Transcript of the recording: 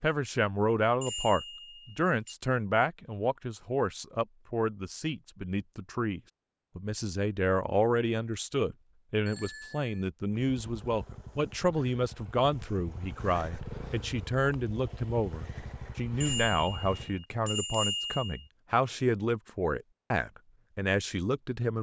Feversham rode out of the park. Durrance turned back and walked his horse up toward the seats beneath the trees. But Mrs. Adair already understood, and it was plain that the news was welcome. "What trouble you must have gone through!" he cried, and she turned and looked him over. She knew now how she had counted upon its coming, how she had lived for it, and as she looked at him